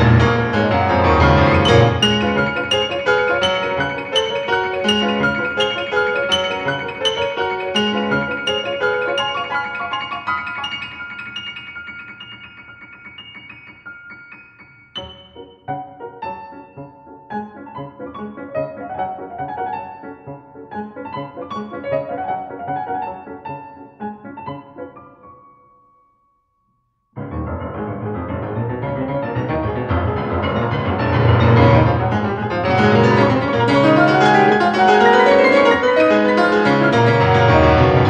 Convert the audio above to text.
(no speech)